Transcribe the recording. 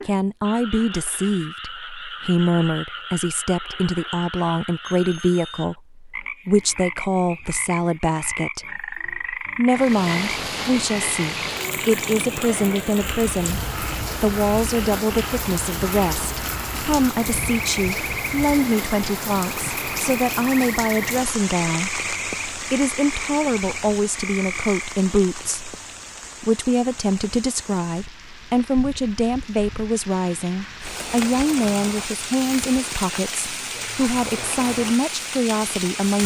"Can I be deceived?" he murmured as he stepped into the oblong and grated vehicle, which they call the salad basket. "Never mind, we shall see. It is a prison within a prison. The walls are double the thickness of the rest. Come, I beseech you, lend me 20 francs, so that I may buy a dressing gown. It is intolerable always to be in a coat and boots," which we have attempted to describe, and from which a damp vapor was rising. A young man with his hands in his pockets, who had excited much curiosity among